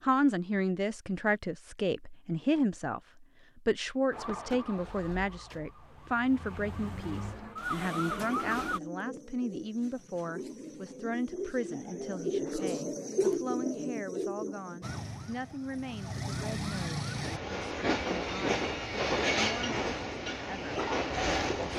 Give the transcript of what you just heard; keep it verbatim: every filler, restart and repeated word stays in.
Hans, on hearing this, contrived to escape and hid himself, but Schwartz was taken before the magistrate, fined for breaking the peace, and having drunk out his last penny the evening before, was thrown into prison until he should pay. The flowing hair was all gone. Nothing remained but the red nose,